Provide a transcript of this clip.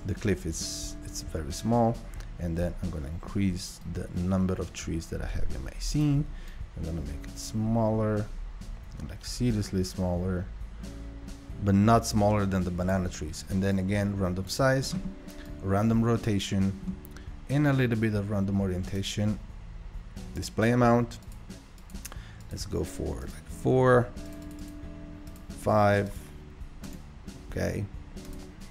the cliff it's very small. And then I'm going to increase the number of trees that I have in my scene. I'm going to make it smaller, like seriously smaller, but not smaller than the banana trees. And then again, random size, random rotation, and a little bit of random orientation. Display amount, let's go for like 4, 5, okay.